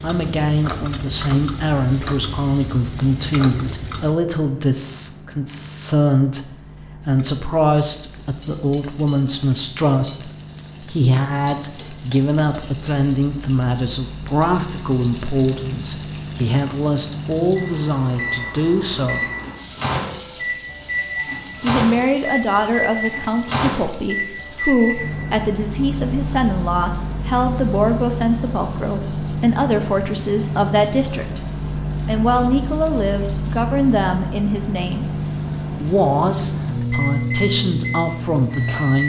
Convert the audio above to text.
I'm again on the same errand Raskolnikov continued, a little disconcerted and surprised at the old woman's mistrust. He had given up attending to matters of practical importance. He had lost all desire to do so. He had married a daughter of the Count Tripolpi, who, at the decease of his son-in-law, held the Borgo San Sepolcro and other fortresses of that district, and while Niccolò lived, governed them in his name. Was partitioned off from the time